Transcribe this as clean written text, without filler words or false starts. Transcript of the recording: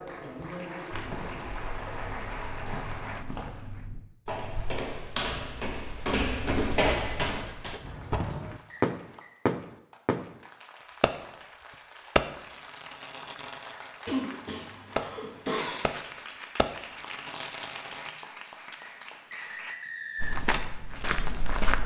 (no speech)